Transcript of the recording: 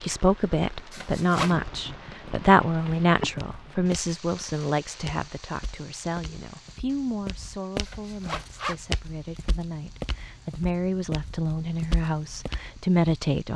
She spoke a bit, but not much. But that were only natural, for Mrs. Wilson likes to have the talk to herself, you know. A few more sorrowful remarks they separated for the night, and Mary was left alone in her house to meditate